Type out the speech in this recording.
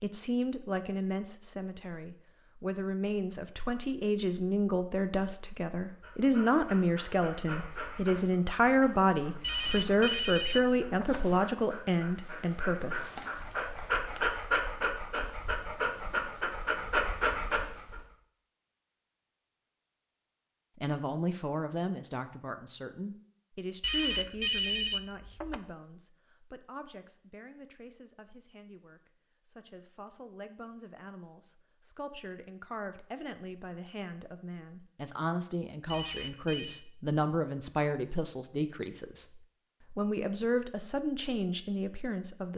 It seemed like an immense cemetery, where the remains of 20 ages mingled their dust together. It is not a mere skeleton, it is an entire body, preserved for a purely anthropological end and purpose. And of only 4 of them is Dr. Barton certain? It is true that these remains were not human bones, but objects bearing the traces of his handiwork, such as fossil leg bones of animals, sculptured and carved evidently by the hand of man. As honesty and culture increase, the number of inspired epistles decreases. When we observed a sudden change in the appearance of